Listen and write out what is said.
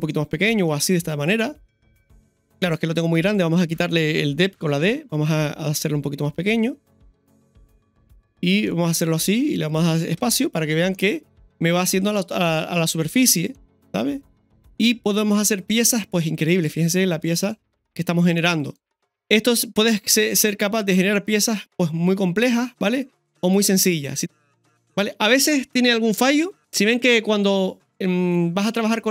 poquito más pequeño o así de esta manera. Claro, es que lo tengo muy grande. Vamos a quitarle el depth con la D. Vamos a hacerlo un poquito más pequeño. Y vamos a hacerlo así y le vamos a dar espacio para que vean que me va haciendo a la superficie, ¿sabes? Y podemos hacer piezas pues increíbles. Fíjense la pieza que estamos generando. Esto puedes ser capaz de generar piezas pues muy complejas, ¿vale? O muy sencillas, ¿vale? A veces tiene algún fallo. Si ven que cuando vas a trabajar con